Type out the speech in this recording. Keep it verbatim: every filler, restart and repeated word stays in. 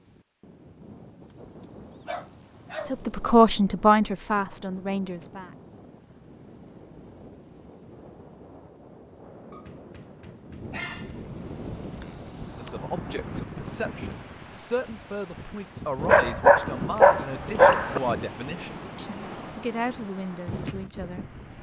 I took the precaution to bind her fast on the ranger's back. Of objects of perception, certain further points arise which demand an addition to our definition. To get out of the windows to each other.